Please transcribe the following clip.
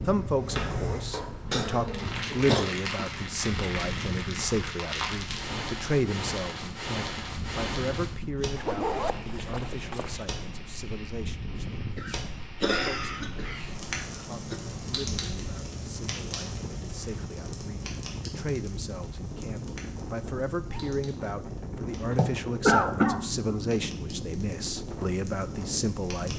Some folks, of course, who talked glibly about the simple life when it is safely out of reach, betray themselves in plenty by forever peering about for the artificial excitements of civilization which they miss. Some folks, of course, who talk glibly about the simple life when it is safely out of reach, betray themselves in candor by forever peering about for the artificial excitements of civilization which they miss. About the simple life